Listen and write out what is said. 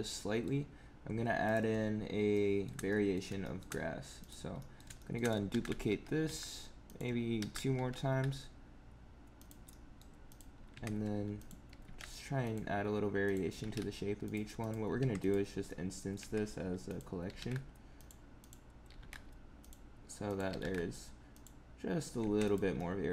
slightly, I'm going to add in a variation of grass. So I'm going to go ahead and duplicate this maybe 2 more times, and then just try and add a little variation to the shape of each one. What we're going to do is just instance this as a collection so that there is just a little bit more variation.